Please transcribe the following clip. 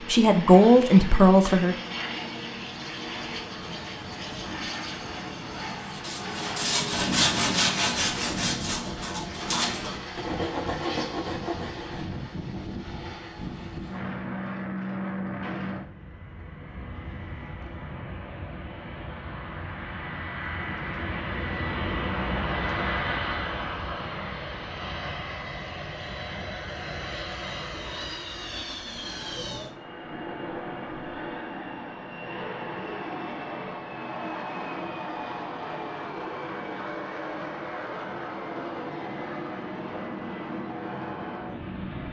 She had gold and pearls for her.